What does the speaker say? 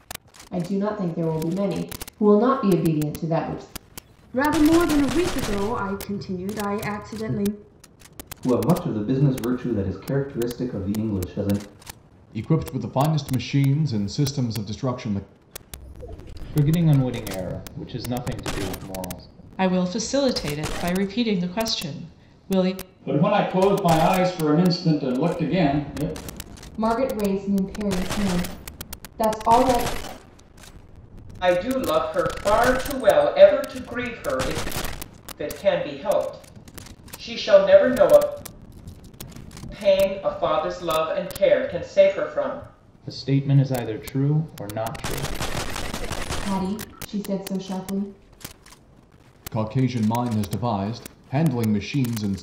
I do not think there will be many who will not be obedient to that which... Rather more than a week ago, I continued, I accidentally... Who have much of the business virtue that is characteristic of the English, has an... Equipped with the finest machines and systems of destruction... Forgetting unwitting error, which has nothing to do with morals. I will facilitate it by repeating the question. Will he... But when I closed my eyes for an instant and looked again, it... Margaret raised an imperious hand. That's all right. I do love her far too well ever to grieve her if it can be helped. She shall never know of pain a father's love and care can save her from. The statement is either true or not true. Patty, she said so sharply. Caucasian mind has devised handling machines and